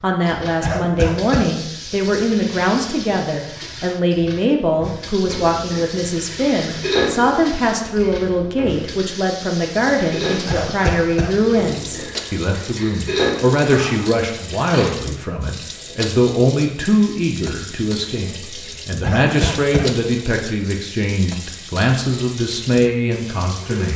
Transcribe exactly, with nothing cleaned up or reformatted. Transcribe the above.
On that last Monday morning, they were in the grounds together, and Lady Mabel, who was walking with Missus Finn, saw them pass through a little gate which led from the garden into the Priory ruins. She left the room, or rather she rushed wildly from it, as though only too eager to escape, and the magistrate and the detective exchanged glances of dismay and consternation.